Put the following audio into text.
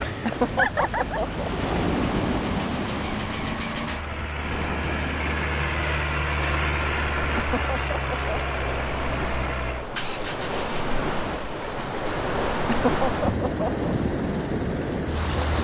(no speech)